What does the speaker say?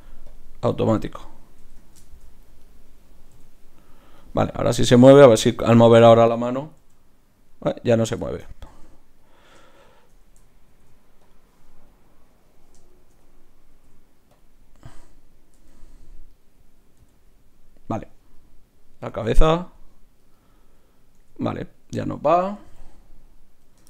automático. Vale, ahora sí se mueve, a ver si al mover ahora la mano ya no se mueve. Vale, la cabeza. Vale, ya no va.